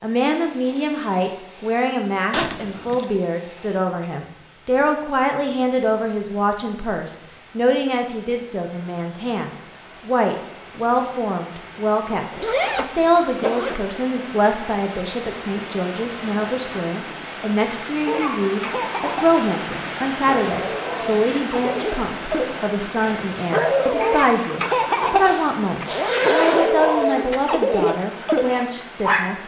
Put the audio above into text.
A man of medium height, wearing a mask and full beard, stood over him. Darrell quietly handed over his watch and purse, noting as he did so the man's hands, white, well formed, well kept. "The sale of the girl's person is blessed by a bishop at St. George's, Hanover Square, and next year you read at Roehampton, on Saturday, the Lady Blanche Comte, of a son and heir. I despise you, but I want money, and I will sell you my beloved daughter, Blanche Stiffneck,